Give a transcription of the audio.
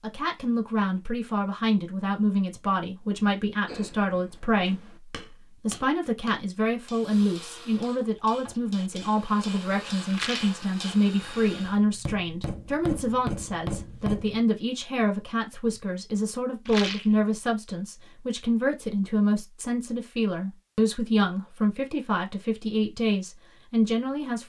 A cat can look round pretty far behind it without moving its body, which might be apt to startle its prey. The spine of the cat is very full and loose, in order that all its movements in all possible directions and circumstances may be free and unrestrained. German savant says that at the end of each hair of a cat's whiskers is a sort of bulb of nervous substance, which converts it into a most sensitive feeler. It lives with young from 55 to 58 days, and generally has